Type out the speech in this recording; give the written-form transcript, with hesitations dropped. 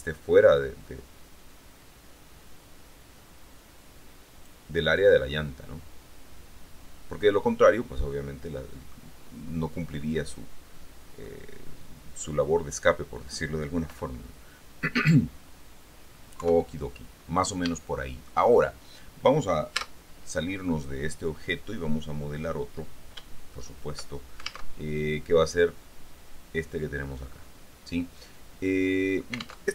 fuera del área de la llanta, ¿no? Porque de lo contrario, pues obviamente no cumpliría su labor de escape, por decirlo de alguna forma. Okidoki, más o menos por ahí. Ahora, vamos a salirnos de este objeto y vamos a modelar otro, por supuesto, que va a ser este que tenemos acá, ¿sí? Este